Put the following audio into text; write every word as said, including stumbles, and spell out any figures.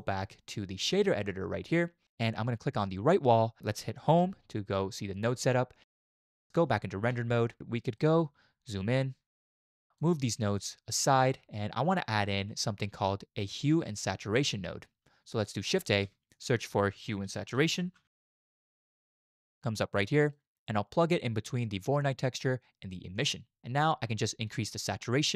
back to the shader editor right here, and I'm going to click on the right wall. Let's hit home to go see the node setup. Go back into rendered mode. We could go zoom in, move these nodes aside, and I want to add in something called a hue and saturation node. So let's do Shift A, search for hue and saturation. Comes up right here, and I'll plug it in between the Voronoi texture and the emission. And now I can just increase the saturation